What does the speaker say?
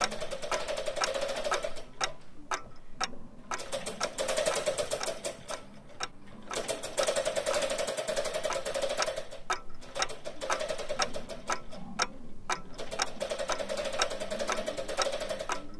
(no speech)